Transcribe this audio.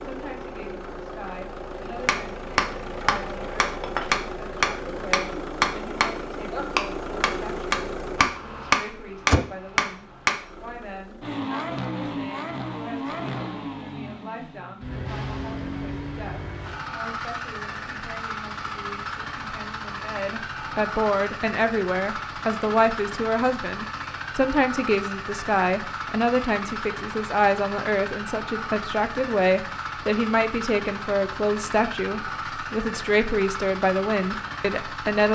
Sometimes he gazes to the sky, and other times he fixes his eyes on the earth, and says gently, "Pray," then he lets it take the form of little statues, with its drapery swept by the wind. Why, then, after all this name, who has to weep the journey of life down to the final halting place of death, more especially when the companion has to believe his companion when dead, at board, and everywhere, as the wife is to her husband? Sometimes he gazes at the sky, and other times he fixes his eyes on the earth in such an abstracted way that he might be taken for a clothed statue, with its drapery stirred by the wind, and at